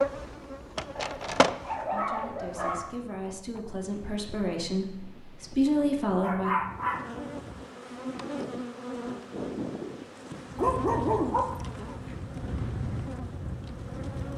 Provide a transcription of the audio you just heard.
Alternate doses give rise to a pleasant perspiration, speedily followed by...